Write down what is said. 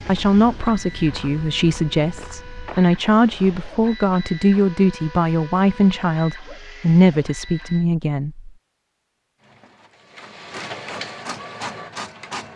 I shall not prosecute you, as she suggests, and I charge you before God to do your duty by your wife and child, and never to speak to me again.